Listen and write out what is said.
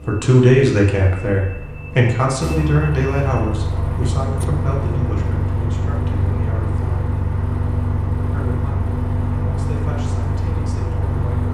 For 2 days they camped there, and constantly during daylight hours, Usagi compelled the Englishmen to instruct him in the art of flying. Once they fetched